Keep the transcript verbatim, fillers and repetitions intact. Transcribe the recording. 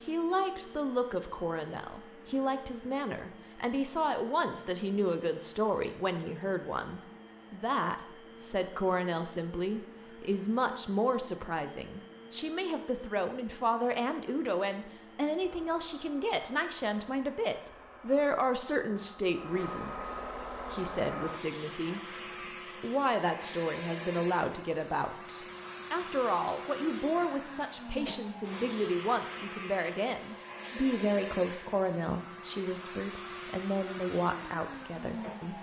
He liked the look of Coronel, he liked his manner, and he saw at once that he knew a good story when he heard one. "That," said Coronel simply, "is much more surprising. She may have the throne and father and Udo and, and anything else she can get, and I shan't mind a bit." "There are certain state reasons," he said with dignity, "why that story has been allowed to get about. After all, what you bore with such patience and dignity once, you can bear again." "Be very close, Coronel," she whispered, and then they walked out together.